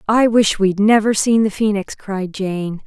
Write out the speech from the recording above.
I wish we'd never seen the phoenix, cried Jane.